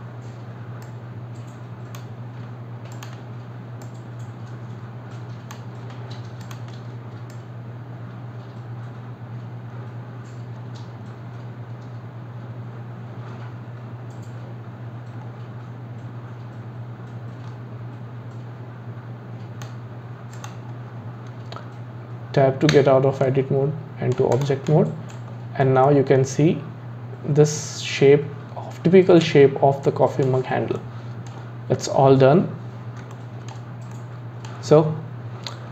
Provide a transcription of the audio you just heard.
Tap to get out of edit mode and to object mode, and now you can see this shape of typical shape of the coffee mug handle. It's all done. So